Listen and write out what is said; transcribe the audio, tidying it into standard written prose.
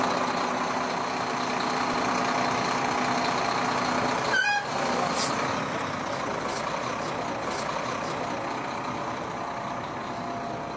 (no speech)